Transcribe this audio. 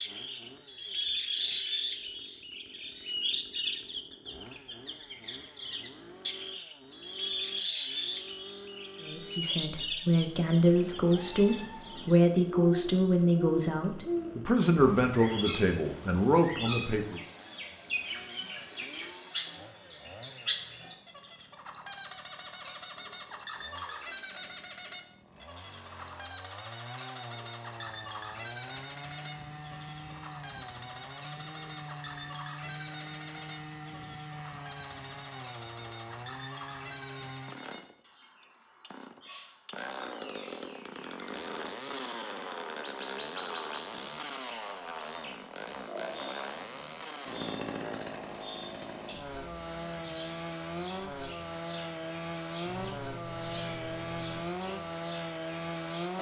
He said, where candles goes to, where they goes to when they goes out. The prisoner bent over the table and wrote on the paper.